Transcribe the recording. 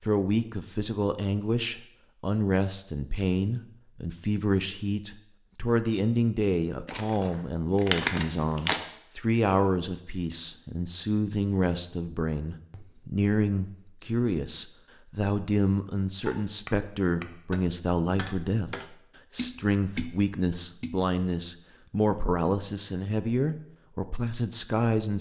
For a week of physical anguish, unrest and pain, and feverish heat, toward the ending day a calm and lull comes on, 3 hours of peace and soothing rest of brain. Nearing, curious, thou dim, uncertain spectre, bringest thou life or death? Strength, weakness, blindness, more paralysis and heavier, or placid skies and